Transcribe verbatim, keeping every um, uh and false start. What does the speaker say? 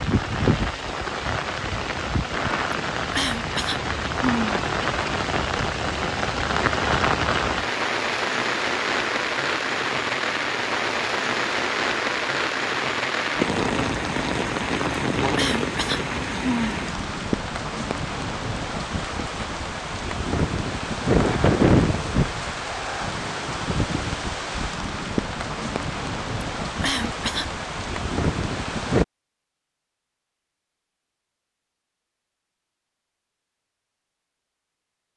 (no speech)